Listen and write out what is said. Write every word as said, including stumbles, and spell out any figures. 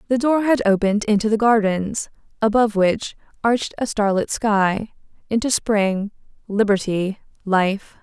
The door had opened into the gardens, above which arched a starlit sky, into spring, liberty, life.